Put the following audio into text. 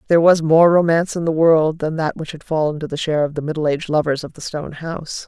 There was more romance in the world than that which had fallen to the share of the middle-aged lovers of the stone house.